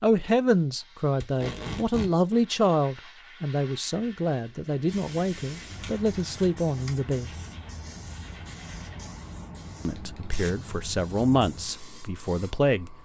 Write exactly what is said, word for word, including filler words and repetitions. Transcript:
"Oh, heavens!" cried they, "what a lovely child!" And they were so glad that they did not wake her, but let her sleep on in the bed. Appeared for several months before the plague.